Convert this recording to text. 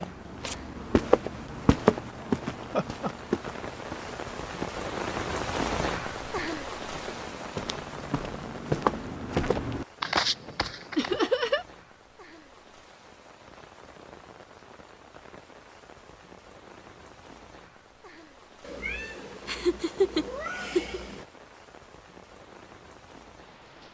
(no speech)